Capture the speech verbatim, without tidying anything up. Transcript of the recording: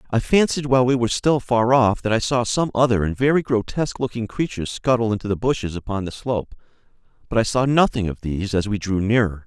I fancied while we were still far off that I saw some other and very grotesque-looking creatures scuttle into the bushes upon the slope, but I saw nothing of these as we drew nearer.